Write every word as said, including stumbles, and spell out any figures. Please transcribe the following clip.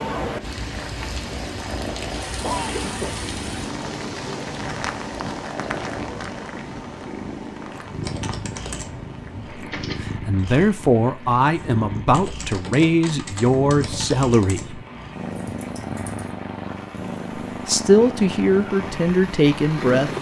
And therefore I am about to raise your salary. Still to hear her tender taken breath,